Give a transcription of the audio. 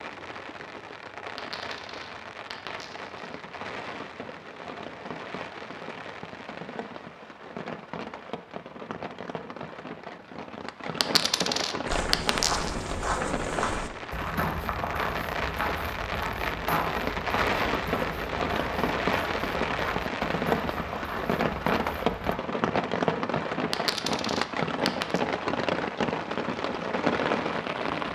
(no speech)